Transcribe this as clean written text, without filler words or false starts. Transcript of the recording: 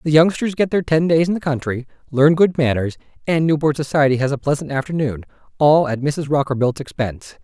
The youngsters get their 10 days in the country, learn good manners, and Newport society has a pleasant afternoon, all at Mrs. Rockerbilt's expense.